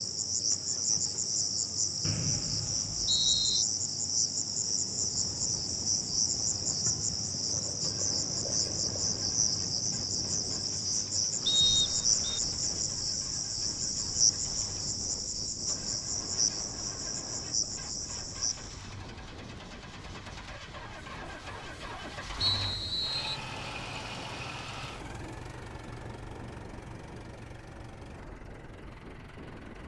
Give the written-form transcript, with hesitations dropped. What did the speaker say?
(no speech)